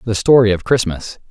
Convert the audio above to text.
The Story of Christmas